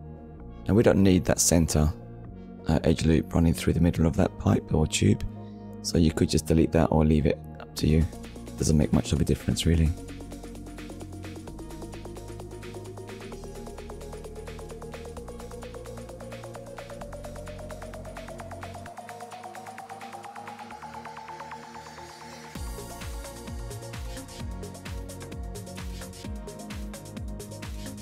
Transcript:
And we don't need that center edge loop running through the middle of that pipe or tube. So you could just delete that or leave it, up to you. Doesn't make much of a difference really.